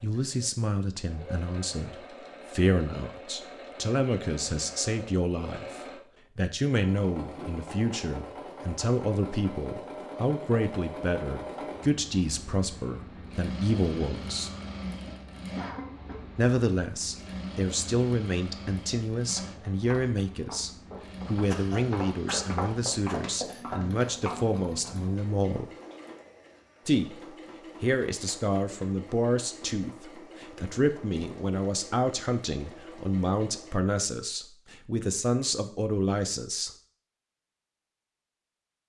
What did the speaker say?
Ulysses smiled at him and answered, "Fear not. Telemachus has saved your life, that you may know in the future and tell other people how greatly better good deeds prosper than evil ones." Nevertheless, there still remained Antinous and Eurymachus, who were the ringleaders among the suitors and much the foremost among them all. "See, here is the scar from the boar's tooth that ripped me when I was out hunting on Mount Parnassus with the sons of Autolycus.